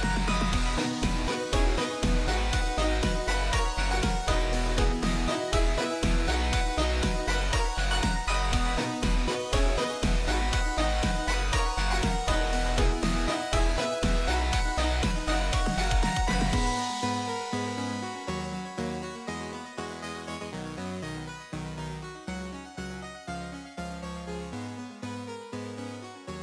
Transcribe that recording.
(no speech)